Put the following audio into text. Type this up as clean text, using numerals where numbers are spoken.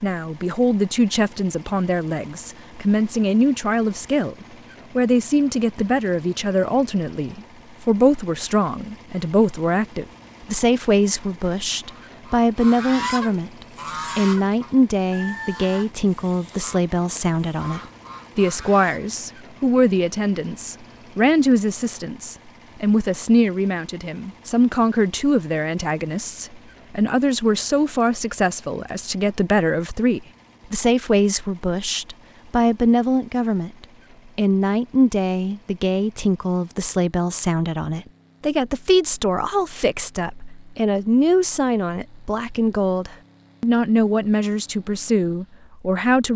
Now behold the two chieftains upon their legs, commencing a new trial of skill, where they seemed to get the better of each other alternately, for both were strong, and both were active. The safe ways were bushed by a benevolent government, and night and day the gay tinkle of the sleigh bells sounded on it. The esquires, who were the attendants, ran to his assistance, and with a sneer remounted him. Some conquered 2 of their antagonists, and others were so far successful as to get the better of 3. The safe ways were bushed by a benevolent government, and night and day the gay tinkle of the sleigh bells sounded on it. They got the feed store all fixed up, and a new sign on it, black and gold. Did not know what measures to pursue, or how to